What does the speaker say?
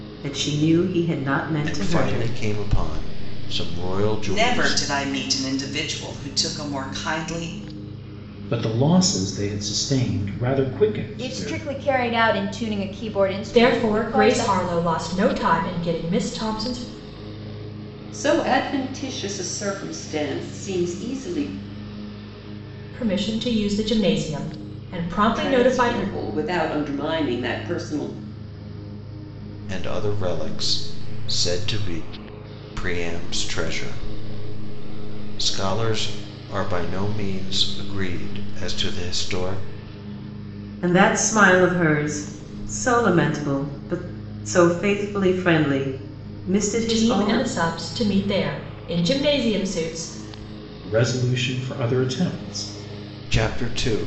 that she knew he had not meant to hurt her. And finally came upon some royal jewels. Never did I meet an individual who took a more kindly... But the losses they had sustained rather quickened. You've strictly carried out in tuning a keyboard instrument. Therefore, Grace Harlow lost no time in getting Miss Thompson's... So adventitious a circumstance seems easily... permission to use the gymnasium, and promptly notified her... without undermining that personal... and other relics said to be Priam's treasure. Scholars are by no means agreed as to the historic. And that smile of hers, so lamentable, but so faithfully friendly, misted his own... and the subs to meet there, in gymnasium suits. Resolution for other attempts. Chapter 2.